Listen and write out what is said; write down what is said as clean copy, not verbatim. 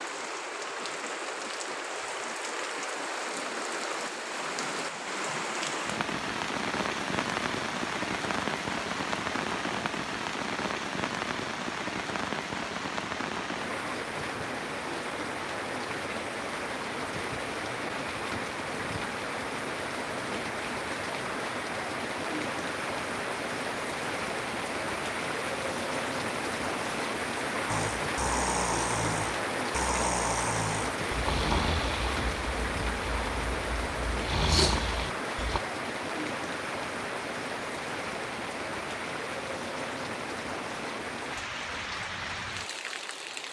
(no speech)